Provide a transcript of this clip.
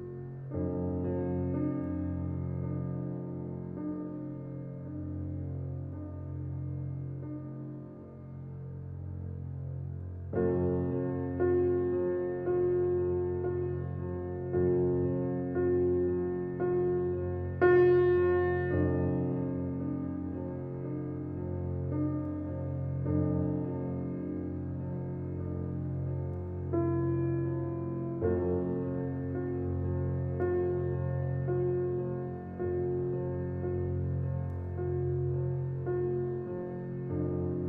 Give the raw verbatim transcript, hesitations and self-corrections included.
(no speech)